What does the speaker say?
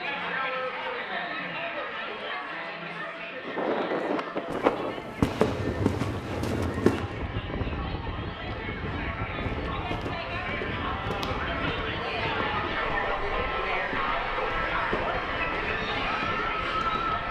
(no speech)